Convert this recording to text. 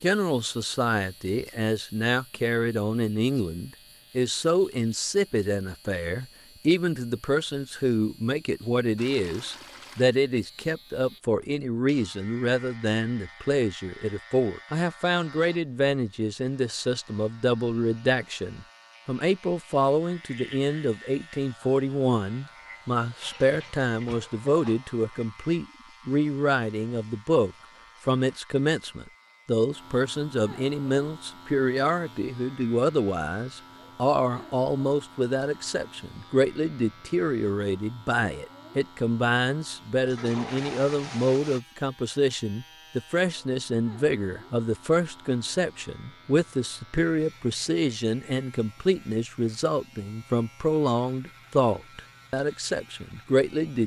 General society, as now carried on in England, is so insipid an affair, even to the persons who make it what it is, that it is kept up for any reason rather than the pleasure it affords. I have found great advantages in this system of double redaction. From April following to the end of 1841, my spare time was devoted to a complete rewriting of the book from its commencement. Those persons of any mental superiority who do otherwise are, almost without exception, greatly deteriorated by it. It combines, better than any other mode of composition, the freshness and vigor of the first conception, with the superior precision and completeness resulting from prolonged thought. Without exception, greatly